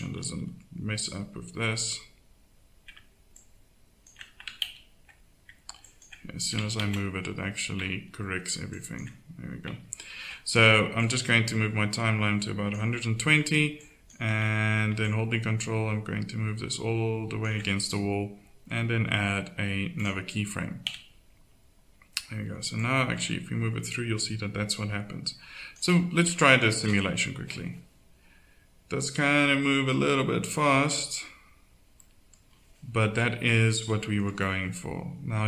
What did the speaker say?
and doesn't mess up with this. As soon as I move it, it actually corrects everything. There we go. So I'm just going to move my timeline to about 120, and then holding Control, I'm going to move this all the way against the wall, and then add another keyframe. There you go. So now actually if we move it through, you'll see that that's what happens. So let's try the simulation quickly. It does kind of move a little bit fast, but that is what we were going for. Now